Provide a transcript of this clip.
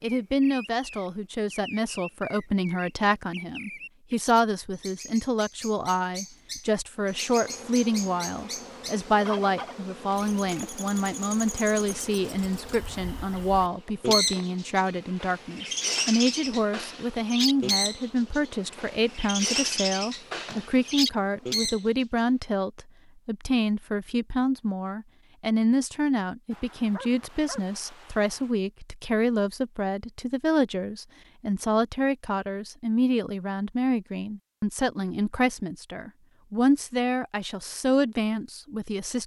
It had been no Vestal who chose that missile for opening her attack on him. He saw this with his intellectual eye, just for a short, fleeting while, as by the light of a falling lamp one might momentarily see an inscription on a wall before being enshrouded in darkness. An aged horse with a hanging head had been purchased for £8 at a sale, a creaking cart with a witty brown tilt obtained for a few pounds more, and in this turnout it became Jude's business, thrice a week, to carry loaves of bread to the villagers and solitary cotters immediately round Marygreen, and settling in Christminster. Once there, I shall so advance, with the assistance